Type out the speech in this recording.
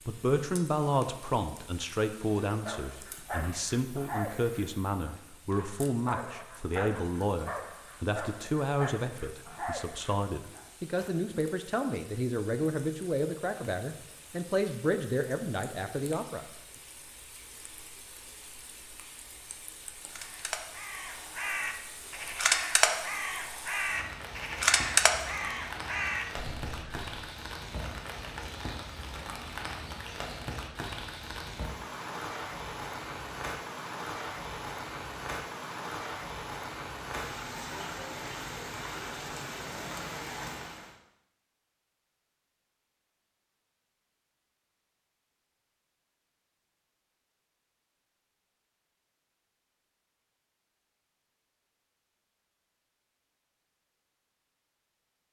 But Bertrand Ballard's prompt and straightforward answers and his simple and courteous manner were a full match for the able lawyer, and after 2 hours of effort, he subsided. Because the newspapers tell me that he's a regular habitué of the Cracker Barrel and plays bridge there every night after the opera.